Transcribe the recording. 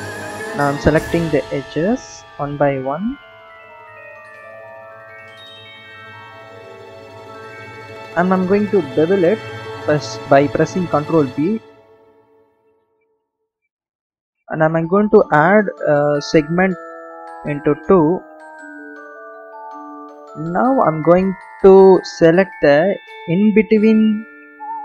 Now I'm selecting the edges one by one. And I'm going to bevel it by pressing Ctrl B. And I'm going to add a segment into 2. Now I'm going to select the in between